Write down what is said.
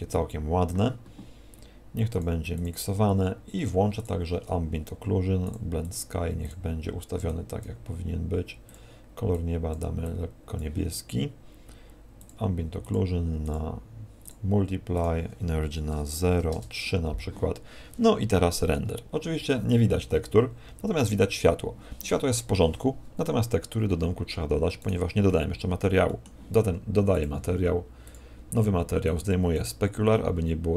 całkiem ładne. Niech to będzie miksowane i włączę także Ambient Occlusion. Blend Sky niech będzie ustawiony tak, jak powinien być. Kolor nieba damy lekko niebieski. Ambient Occlusion na Multiply, Energy na 0,3 na przykład. No i teraz render. Oczywiście nie widać tekstur, natomiast widać światło. Światło jest w porządku, natomiast tekstury do domku trzeba dodać, ponieważ nie dodałem jeszcze materiału. Zatem dodaję materiał, nowy materiał, zdejmuję Specular, aby nie było